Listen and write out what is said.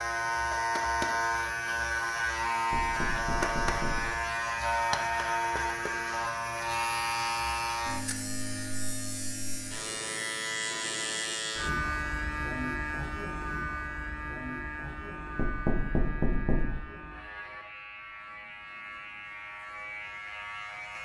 (no speech)